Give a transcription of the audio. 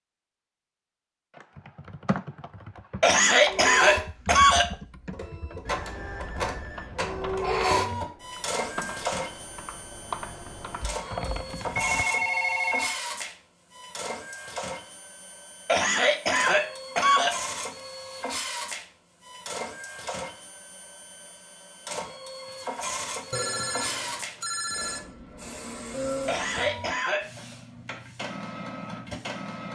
(no speech)